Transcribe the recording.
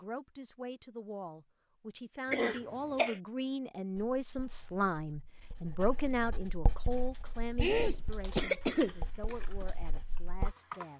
groped his way to the wall, which he found to be all over green and noisome slime, and broken out into a cold, clammy perspiration as though it were at its last gasp.